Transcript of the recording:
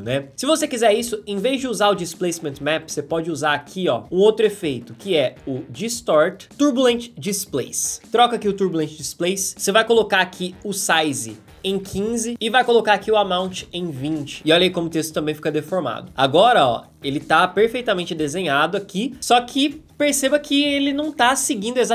né? Se você quiser isso, em vez de usar o Displacement Map, você pode usar aqui, ó, um outro efeito, que é o Distort Turbulent Displace. Troca aqui o Turbulent Displace, você vai colocar aqui o Size em 15 e vai colocar aqui o Amount em 20. E olha aí como o texto também fica deformado. Agora, ó, ele tá perfeitamente desenhado aqui, só que perceba que ele não tá seguindo exatamente